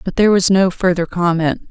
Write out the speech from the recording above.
but there was no further comment.